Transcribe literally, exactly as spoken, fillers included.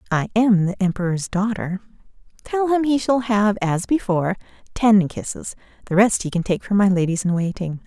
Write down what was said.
I am the emperor's daughter. Tell him he shall have, as before, ten kisses. The rest he can take from my ladies-in-waiting.